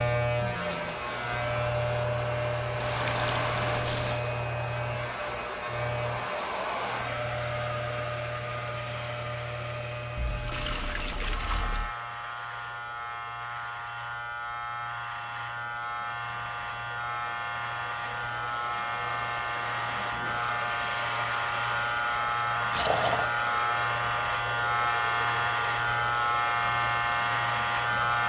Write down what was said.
(no speech)